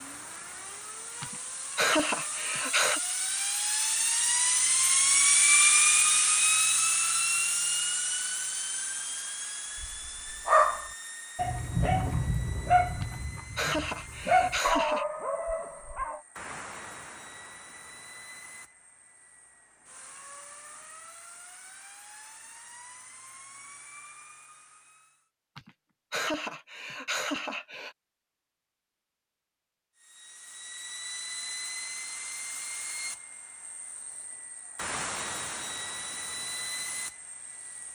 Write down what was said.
(no speech)